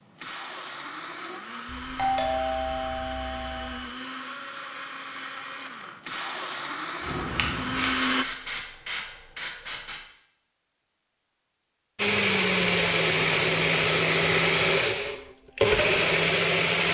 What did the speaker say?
(no speech)